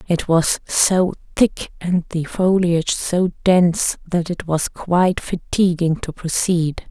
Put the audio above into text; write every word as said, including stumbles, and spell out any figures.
It was so thick and the foliage so dense that it was quite fatiguing to proceed.